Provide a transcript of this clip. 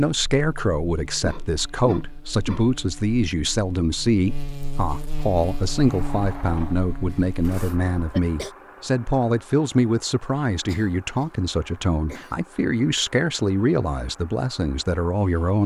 No scarecrow would accept this coat. Such boots as these you seldom see. Ah, Paul, a single 5-pound note would make another man of me. Said Paul, it fills me with surprise to hear you talk in such a tone. I fear you scarcely realize the blessings that are all your own.